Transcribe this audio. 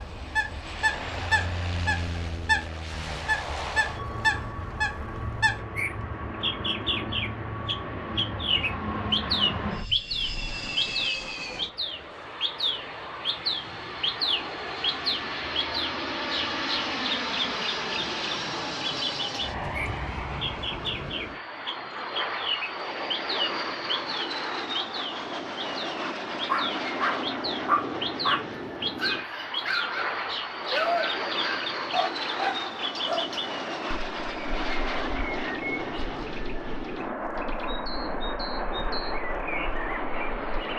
(no speech)